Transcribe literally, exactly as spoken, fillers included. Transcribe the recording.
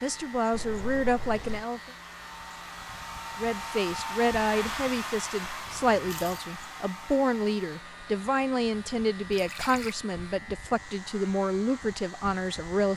Mister Bowser reared up like an elephant. Red-faced, red-eyed, heavy-fisted, slightly belching. A born leader, divinely intended to be a congressman but deflected to the more lucrative honors of real